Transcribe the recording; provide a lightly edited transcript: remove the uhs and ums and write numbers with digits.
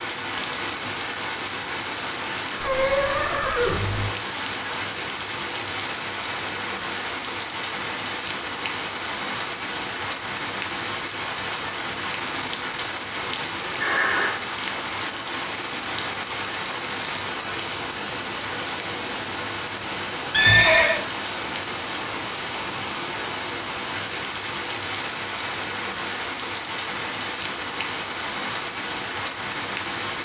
(no speech)